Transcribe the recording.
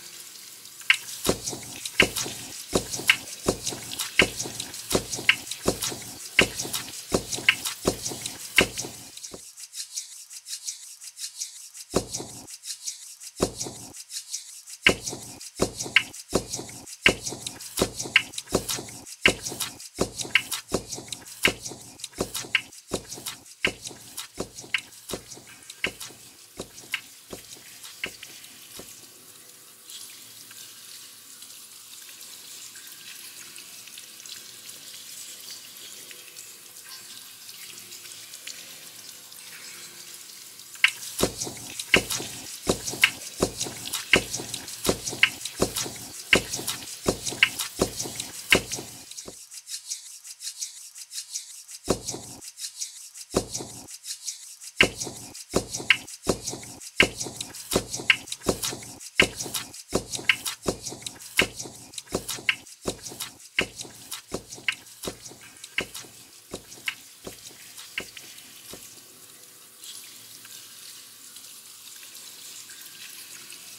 (no speech)